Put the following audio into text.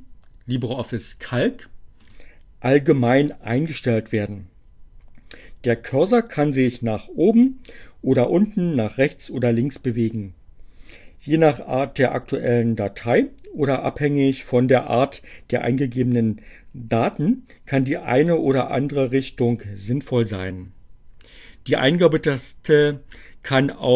LibreOffice Calc allgemein eingestellt werden. Der Cursor kann sich nach oben oder unten, nach rechts oder links bewegen. Je nach Art der aktuellen Datei oder abhängig von der Art der eingegebenen Daten kann die eine oder andere Richtung sinnvoll sein. Die Eingabetaste kann auch